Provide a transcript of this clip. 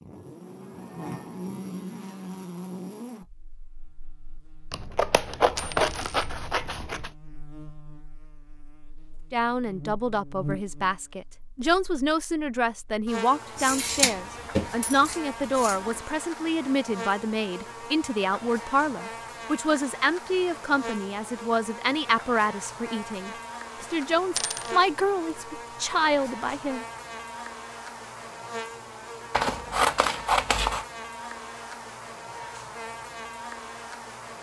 Down and doubled up over his basket. Jones was no sooner dressed than he walked downstairs, and knocking at the door was presently admitted by the maid into the outward parlor, which was as empty of company as it was of any apparatus for eating. Mr. Jones, my girl is with child by him.